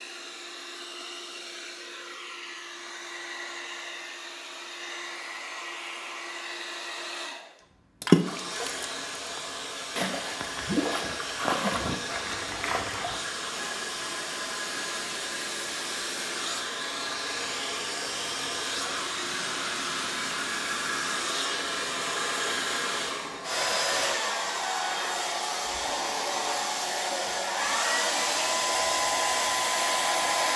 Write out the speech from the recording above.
(no speech)